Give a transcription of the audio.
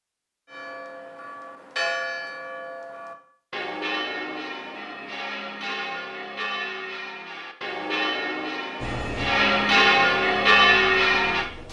(no speech)